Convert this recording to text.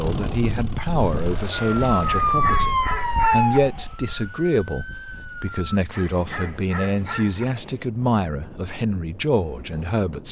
that he had power over so large a property, and yet disagreeable, because Nekhludoff had been an enthusiastic admirer of Henry George and Herbert